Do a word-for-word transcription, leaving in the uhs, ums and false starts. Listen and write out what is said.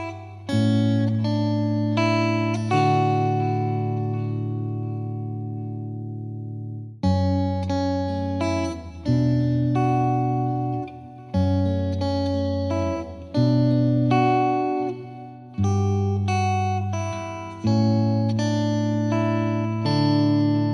(no speech)